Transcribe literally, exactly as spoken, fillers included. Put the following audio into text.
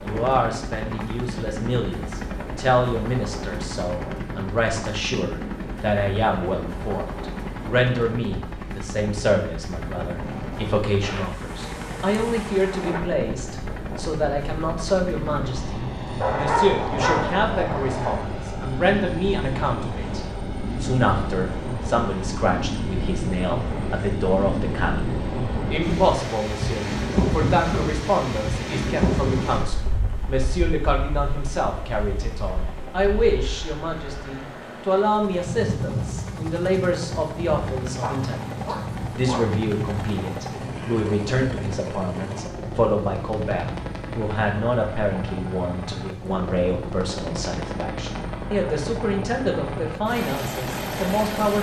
You are spending useless millions. Tell your ministers so, and rest assured that I am well informed. Render me the same service, my brother, if occasion offers. I only fear to be placed, so that I cannot serve your majesty. Monsieur, you shall have that correspondence, and render me an account of it. Soon after, somebody scratched with his nail at the door of the cabin. Impossible, monsieur, for that correspondence is kept from the council. Monsieur le Cardinal himself carried it on. I wish, your majesty, to allow me assistance in the labors of the office of intendant. This review completed, Louis returned to his apartment, followed by Colbert, who had not apparently warmed with one ray of personal satisfaction. Yet the superintendent of the finances, the most powerful